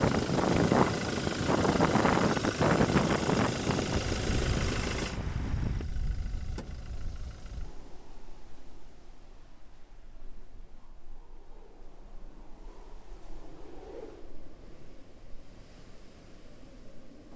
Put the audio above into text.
(no speech)